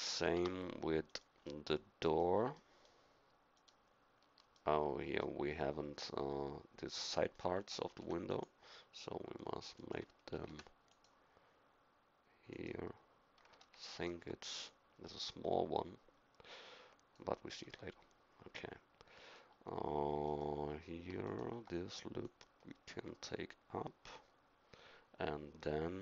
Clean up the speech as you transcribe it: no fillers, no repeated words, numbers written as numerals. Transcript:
Same with the door. Oh, here we haven't the side parts of the window, so we must make them here. I think there's a small one, but we see it later. Okay. Here, this loop we can take up, and then